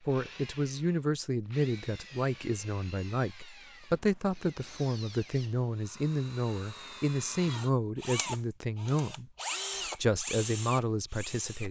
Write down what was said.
for it was universally admitted that like is known by like. But they thought that the form of the thing known is in the knower in the same mode as in the thing known, just as a model is participating